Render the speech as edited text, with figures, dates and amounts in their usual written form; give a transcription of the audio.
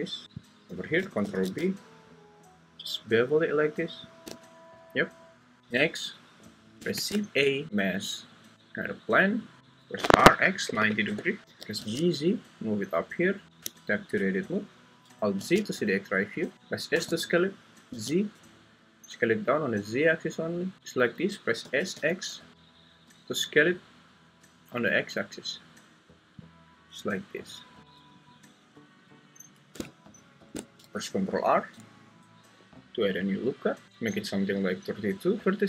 this. Over here, Control B. Just bevel it like this. Yep. Next, press Shift A, mesh. Add a plan. Press RX 90 degree. Press GZ, move it up here. Tap to edit mode. Alt Z to see the X-ray view. Press S to scale it. Z. Scale it down on the Z axis only. Just like this. Press SX to scale it on the X axis. Just like this. Press Ctrl R to add a new loop cut. Make it something like 32 vertices.